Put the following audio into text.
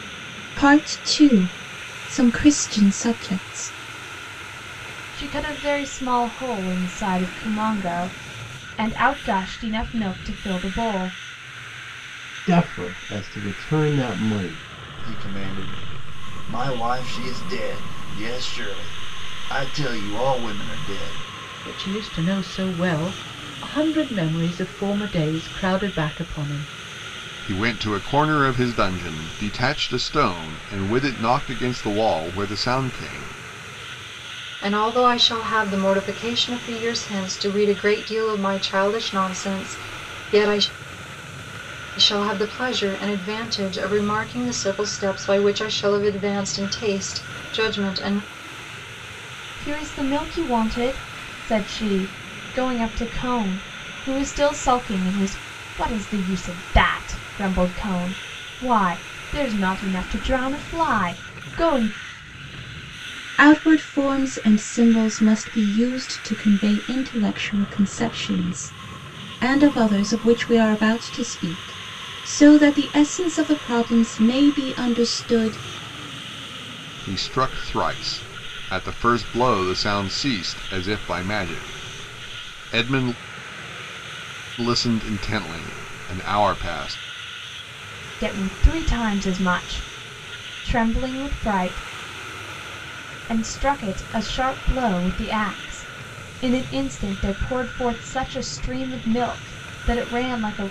Part 2. Some Christian subjects. She cut a very small hole in the side of Kumongo, and out gushed enough milk to fill the bowl. Deffer as to return that money, he commanded. My wife, she is dead. Yes, surely. I tell you, all women are dead. But she used to know so well. 100 memories of former days crowded back upon him. He went to a corner of his dungeon, detached a stone, and with it knocked against the wall where the sound came. And although I shall have the mortification a few years hence to read a great deal of my childish nonsense, yet I shall have the pleasure and advantage of remarking the several steps by which I shall have advanced in taste, judgment, and... Here is the milk you wanted, said she, going up to Cone, who was still sulking in his... What is the use of that? Grumbled Cone. Why, there's not enough to drown a fly. Go and... Outward forms and symbols must be used to convey intellectual conceptions, and of others of which we are about to speak, so that the essence of the problems may be understood. He struck thrice. At the first blow the sound ceased as if by magic. Edmund listened intently. An hour passed. Get me 3 times as much. Trembling with fright, and struck it a sharp blow with the axe. In an instant there poured forth such a stream of milk that it ran like a